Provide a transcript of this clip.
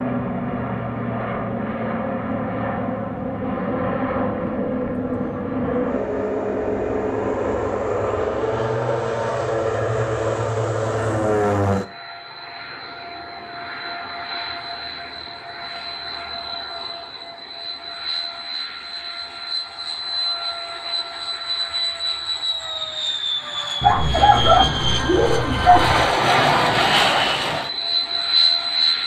(no speech)